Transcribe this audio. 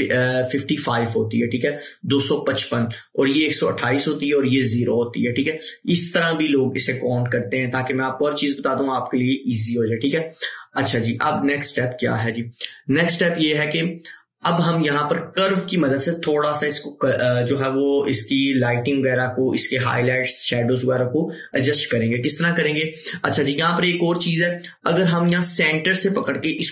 55 होती है, ठीक है, 255, और ये 128 होती है और ये 0 होती है, ठीक है। इस तरह भी लोग इसे काउंट करते हैं, ताकि मैं आपको और चीज बता दूं आपके लिए इजी हो जाए, ठीक है। अच्छा जी, अब नेक्स्ट स्टेप क्या है जी? नेक्स्ट स्टेप ये है कि अब हम यहाँ पर कर्व की मदद से थोड़ा सा इसको जो है वो इसकी लाइटिंग वगैरह को, इसके हाईलाइट्स, शैडोज वगैरह को एडजस्ट करेंगे। किस तरह करेंगे? अच्छा जी, यहाँ पर एक और चीज है, अगर हम यहाँ सेंटर से पकड़ के